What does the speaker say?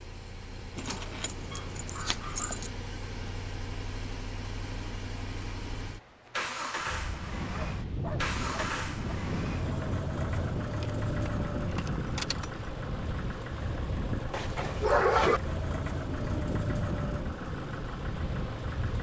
(no speech)